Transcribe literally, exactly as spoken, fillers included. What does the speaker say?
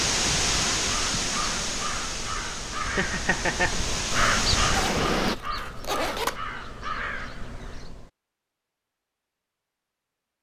(no speech)